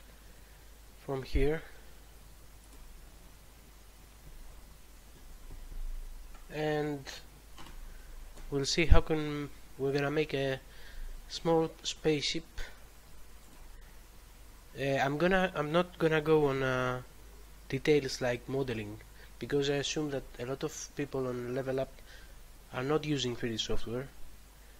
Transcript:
from here, and we'll see how we're gonna make a small spaceship. I'm not gonna go on details like modeling, because I assume that a lot of people on Level Up are not using 3D software,